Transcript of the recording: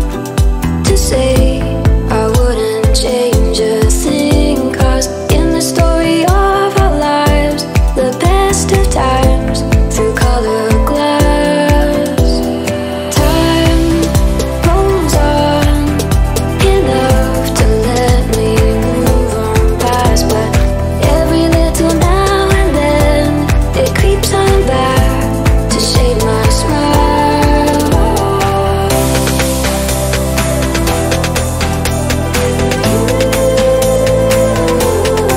to say I wouldn't change a thing, 'cause in the story of our lives, the best of times through color glass, time rolls on enough to let me move on past, but every little now and then it creeps on back to shade my smile.